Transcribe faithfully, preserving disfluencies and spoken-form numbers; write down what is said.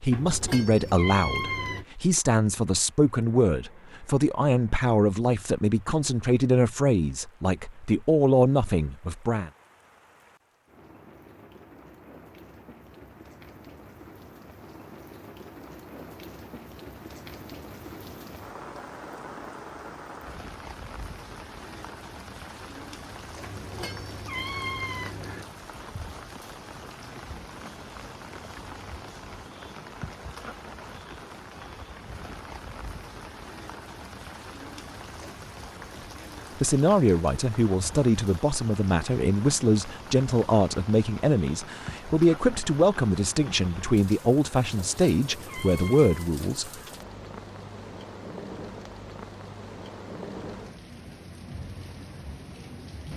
He must be read aloud. He stands for the spoken word, for the iron power of life that may be concentrated in a phrase, like the all or nothing of Bran. The scenario writer, who will study to the bottom of the matter in Whistler's gentle art of making enemies, will be equipped to welcome the distinction between the old-fashioned stage, where the word rules,